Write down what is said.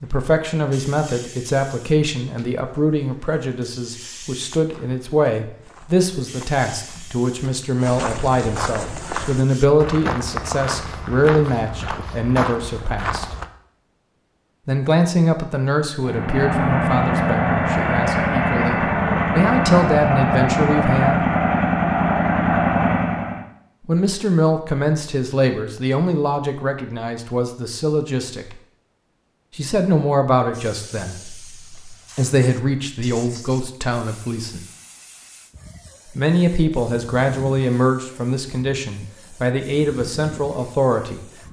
The perfection of his method, its application, and the uprooting of prejudices which stood in its way, this was the task to which Mr. Mill applied himself, with an ability and success rarely matched and never surpassed. Then glancing up at the nurse who had appeared from her father's bedroom, she asked eagerly, "May I tell Dad an adventure we've had?" When Mr. Mill commenced his labors, the only logic recognized was the syllogistic. She said no more about it just then, as they had reached the old ghost town of Gleason. Many a people has gradually emerged from this condition by the aid of a central authority,